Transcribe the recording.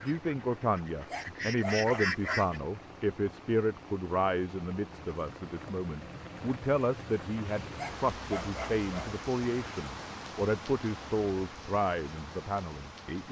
Do you think, O Tanya, any more than Pisano, if his spirit could rise in the midst of us at this moment, would tell us that he had trusted his fame to the foliation, or had put his soul's pride into the paneling?